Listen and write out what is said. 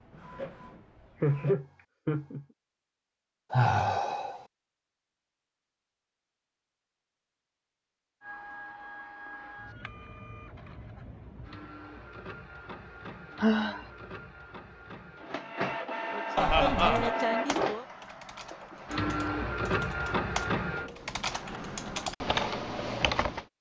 Chinese food.